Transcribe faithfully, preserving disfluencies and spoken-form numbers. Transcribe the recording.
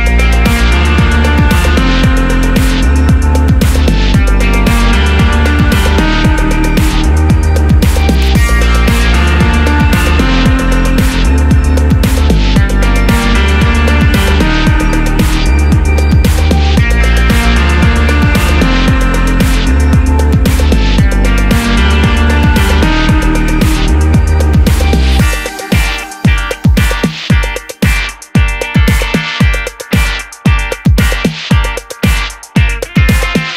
(no speech)